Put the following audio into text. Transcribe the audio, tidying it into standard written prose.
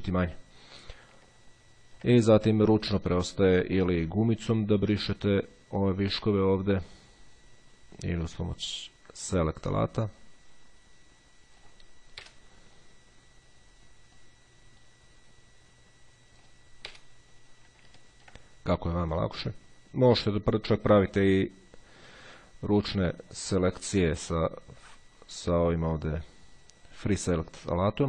manje. I zatim ručno preostaje ili gumicom da brišete ove viškove ovdje ili uz pomoć select alata. Kako je vama lakše. Možete da čak pravite i ručne selekcije sa ovim ovdje free select alatom.